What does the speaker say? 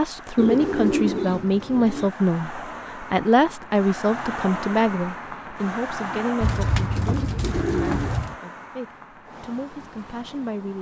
passed through many countries without making myself known. At last I resolved to come to Baghdad, in hopes of getting myself introduced to the commander of the faithful, to move his compassion by relating